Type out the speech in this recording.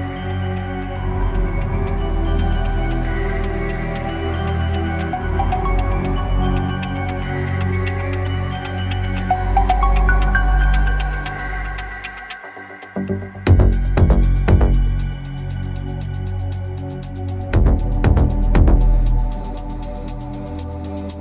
(no speech)